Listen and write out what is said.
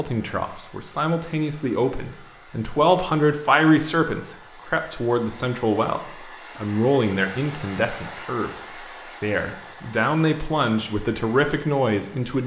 melting troughs were simultaneously opened, and 1,200 fiery serpents crept toward the central well, unrolling their incandescent curves. There, down they plunged with a terrific noise into a